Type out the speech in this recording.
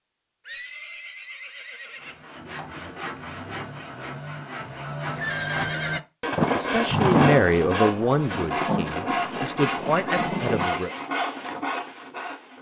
especially Mary of the one good king, who stood quite at the head of the